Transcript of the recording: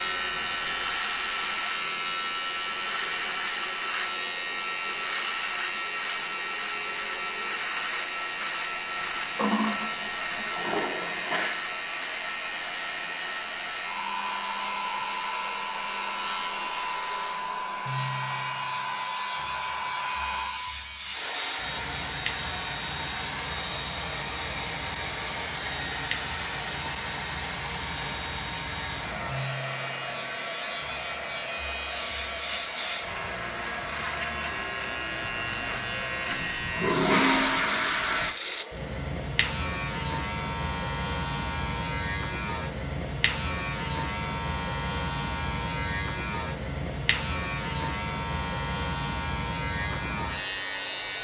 (no speech)